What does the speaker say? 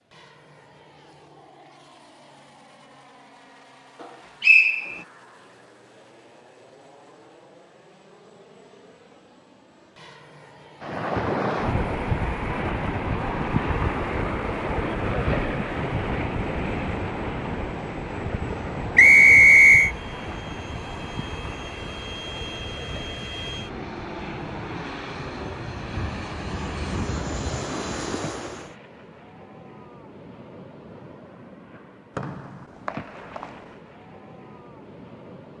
(no speech)